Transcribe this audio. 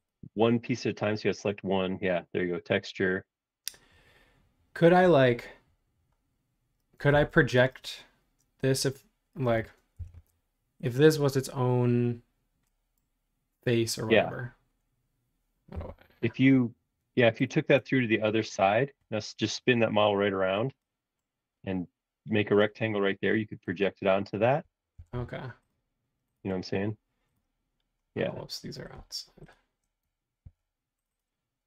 one piece at a time. So you gotta select one. Yeah, there you go. Texture. Could I project this if this was its own face or whatever? Yeah. If you took that through to the other side, let's just spin that model right around and make a rectangle right there. You could project it onto that. Okay. You know what I'm saying? Yeah. Oh, whoops, these are outside.